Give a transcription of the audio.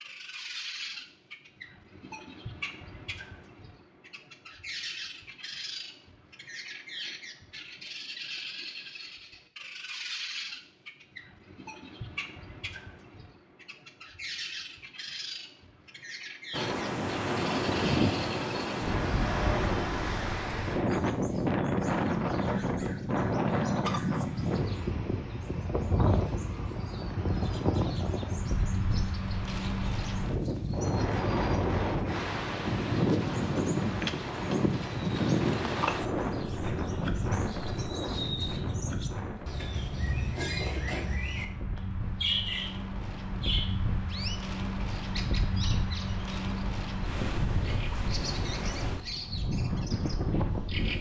(no speech)